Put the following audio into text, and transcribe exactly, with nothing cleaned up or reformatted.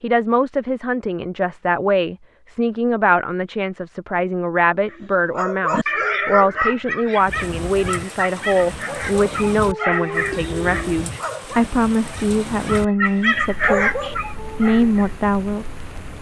He does most of his hunting in just that way, sneaking about on the chance of surprising a rabbit, bird, or mouse, or else patiently watching and waiting beside a hole in which he knows someone has taken refuge. I promise thee that willingly, said Kilwich. Name what thou wilt.